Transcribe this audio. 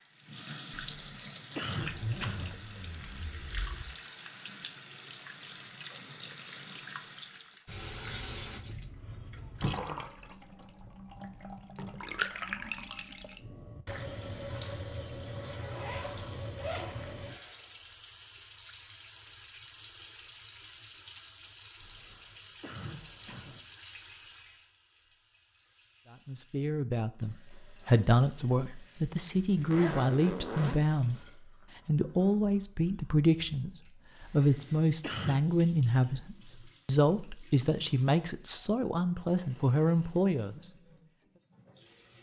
Atmosphere about them had done its work, that the city grew by leaps and bounds, and always beat the predictions of its most sanguine inhabitants. The result is that she makes it so unpleasant for her employers.